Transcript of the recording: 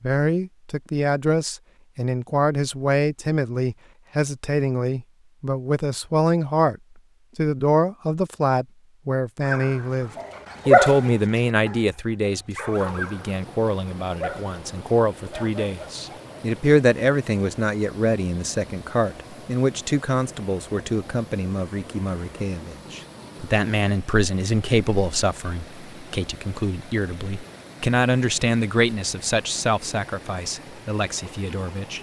Barry took the address and inquired his way timidly, hesitatingly, but with a swelling heart, to the door of the flat where Fanny lived. He had told me the main idea 3 days before, and we began quarreling about it at once, and quarreled for 3 days. It appeared that everything was not yet ready in the second cart, in which 2 constables were to accompany Mavriky Mavrikyevich. But that man in prison is incapable of suffering, Katya concluded irritably. Cannot understand the greatness of such self-sacrifice, Alexei Fyodorovich.